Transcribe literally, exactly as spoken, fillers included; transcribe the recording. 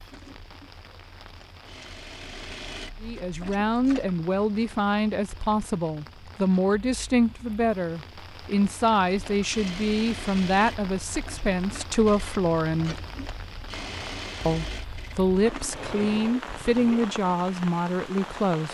Be as round and well-defined as possible. The more distinct, the better. In size, they should be from that of a sixpence to a florin. The lips clean, fitting the jaws moderately close.